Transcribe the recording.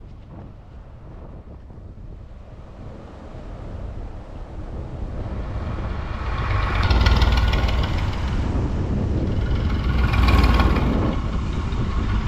(no speech)